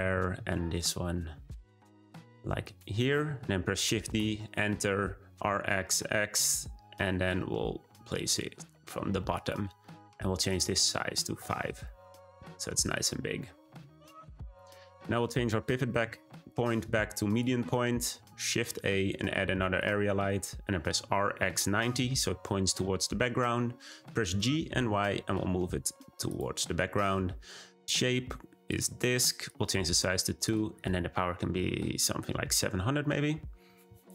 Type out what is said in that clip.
and this one like here, then press Shift D, enter RXX, and then we'll place it from the bottom, and we'll change this size to 5 so it's nice and big. Now we'll change our pivot point back to median point, Shift A, and add another area light, and then press RX90 so it points towards the background. Press G and Y and we'll move it towards the background. Shape is disk, we'll change the size to 2, and then the power can be something like 700 maybe.